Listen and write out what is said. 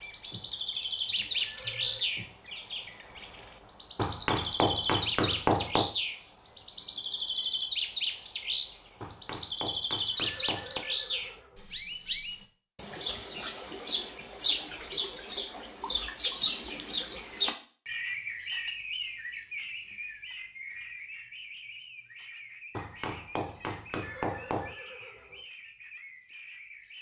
(no speech)